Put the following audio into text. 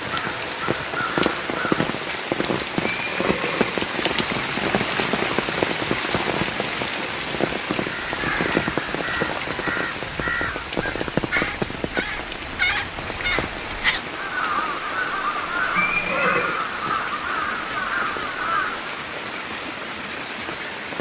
(no speech)